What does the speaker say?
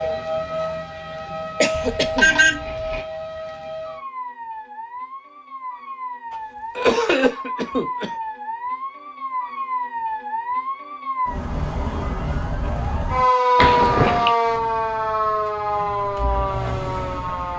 (no speech)